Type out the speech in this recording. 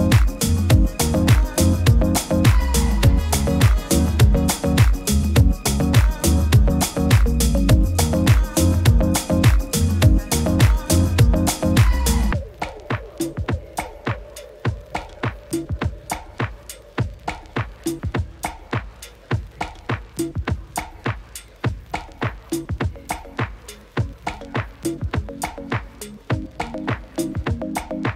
(no speech)